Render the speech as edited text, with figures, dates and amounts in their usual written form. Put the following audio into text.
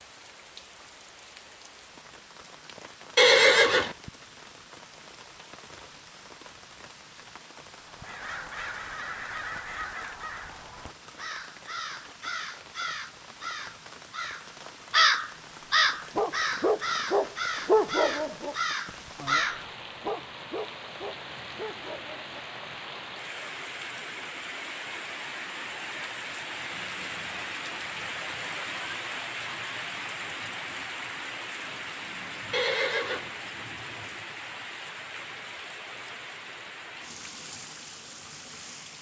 (no speech)